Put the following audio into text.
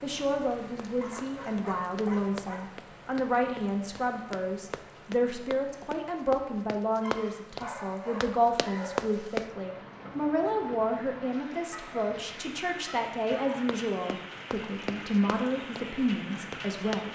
The shore road was woodsy and wild and lonesome. On the right hand scrub firs, their spirits quite unbroken by long years of tussle with the gulf winds, grew thickly. Marilla wore her amethyst brooch to church that day as usual, quickly to moderate his opinions as well.